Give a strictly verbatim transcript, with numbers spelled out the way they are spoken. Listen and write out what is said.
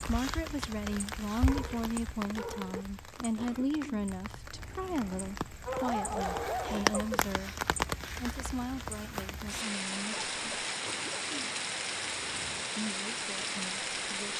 Margaret was ready long before the appointed time, and had leisure enough to cry a little, quietly, when unobserved, and to smile brightly when anyone next to her. In great gratefulness to which